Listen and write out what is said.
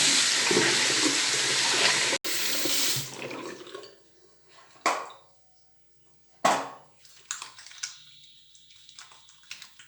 (no speech)